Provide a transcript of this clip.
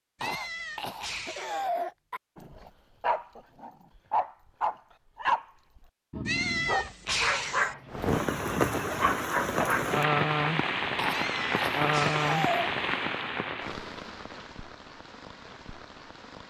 (no speech)